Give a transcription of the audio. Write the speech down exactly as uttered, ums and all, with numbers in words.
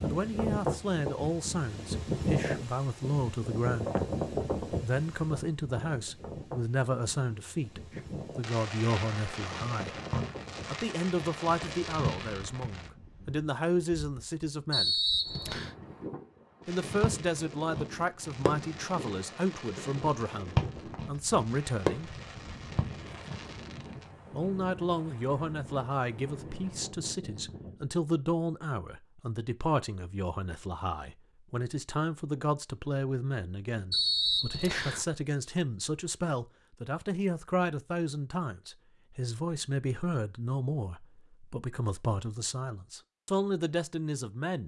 And when he hath slain all sounds, Ish boweth low to the ground. Then cometh into the house, with never a sound of feet, the god Yoho-Nephi High. At the end of the flight of the arrow there is Mung, and in the houses and the cities of men. In the first desert lie the tracks of mighty travellers outward from Bodrahan, and some returning. All night long Yoho-Nephi High giveth peace to cities, until the dawn hour, and the departing of Yoho-Nephi High, when it is time for the gods to play with men again. But Hish hath set against him such a spell, that after he hath cried a thousand times, his voice may be heard no more, but becometh part of the silence. Only the destinies of men